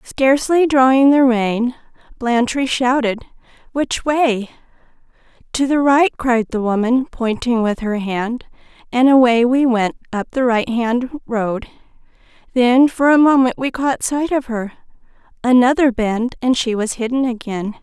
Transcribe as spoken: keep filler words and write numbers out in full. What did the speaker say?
Scarcely drawing the rein, Blantyre shouted, "Which way?" "To the right," cried the woman, pointing with her hand, and away we went up the right-hand road. Then for a moment we caught sight of her. Another bend, and she was hidden again.